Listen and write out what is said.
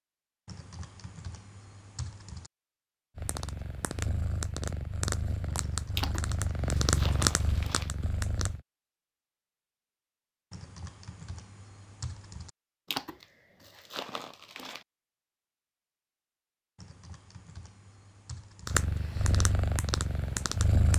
(no speech)